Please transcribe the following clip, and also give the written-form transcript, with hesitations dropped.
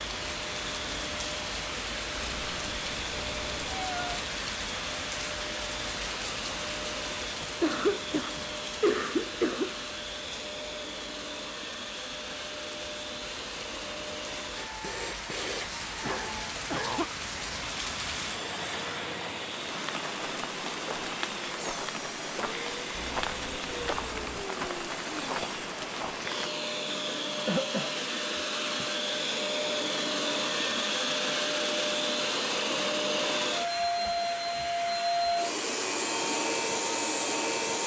(no speech)